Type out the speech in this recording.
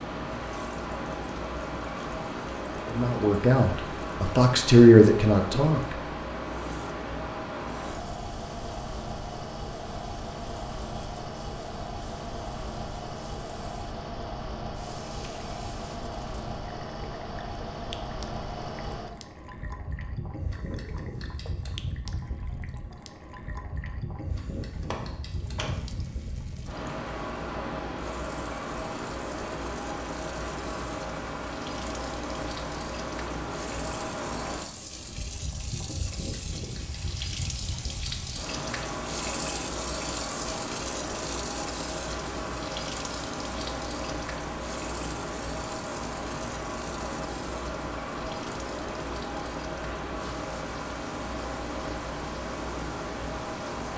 Did not work out. A fox terrier that cannot talk.